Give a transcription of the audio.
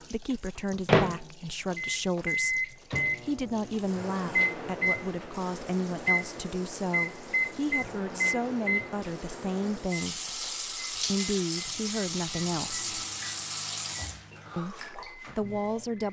The keeper turned his back and shrugged his shoulders. He did not even laugh at what would have caused anyone else to do so. He had heard so many utter the same things. Indeed, he heard nothing else. The walls are double